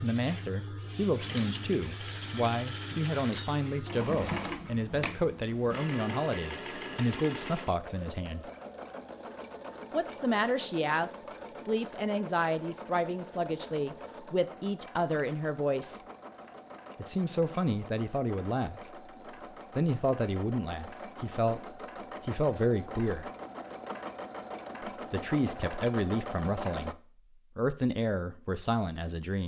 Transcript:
The master, he looked strange too. Why, he had on his fine lace jabot, and his best coat that he wore only on holidays, and his gold snuff-box in his hand. "What's the matter?" she asked, sleep and anxiety striving sluggishly with each other in her voice. It seemed so funny that he thought he would laugh. Then he thought that he wouldn't laugh. He felt very queer. The trees kept every leaf from rustling. Earth and air were silent as a dream.